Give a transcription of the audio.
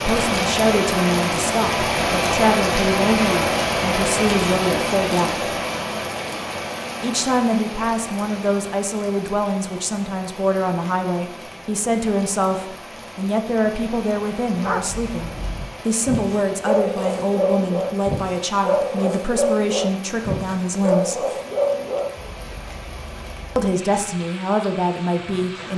Postman shouted to anyone to stop, but the traveler paid no heed and pursued his road at full gallop. Each time that he passed one of those isolated dwellings which sometimes border on the highway, he said to himself, "And yet there are people there within who are sleeping." These simple words, uttered by an old woman led by a child, made the perspiration trickle down his limbs. His destiny, however bad it might be,